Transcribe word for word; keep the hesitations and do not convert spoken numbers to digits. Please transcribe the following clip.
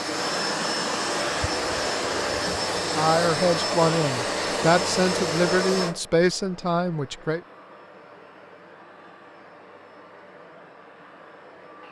Higher heads plumb in. That sense of liberty in space and time which great